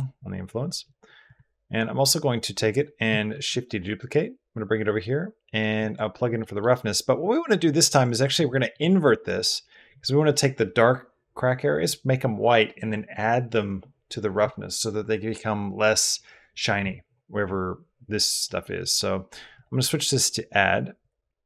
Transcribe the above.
on the influence. And I'm also going to take it and shift deduplicate. I'm going to bring it over here and I'll plug it in for the roughness. But what we want to do this time is actually we're going to invert this because we want to take the dark crack areas, make them white, and then add them to the roughness so that they become less shiny wherever this stuff is. So I'm going to switch this to add.